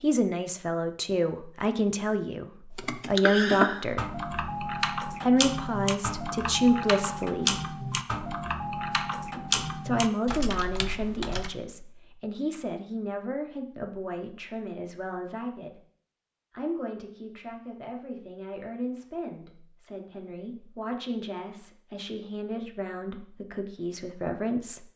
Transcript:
He's a nice fellow, too, I can tell you. A young doctor. Henry paused to chew blissfully. So I mowed the lawn and trimmed the edges, and he said he never had a boy trim it as well as I did. I'm going to keep track of everything I earn and spend, said Henry, watching Jess as she handed round the cookies with reverence.